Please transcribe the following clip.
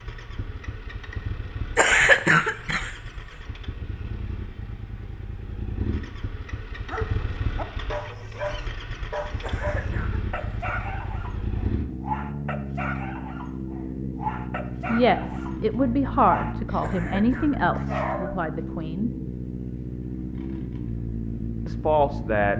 "Yes, it would be hard to call him anything else," replied the Queen. "It is false that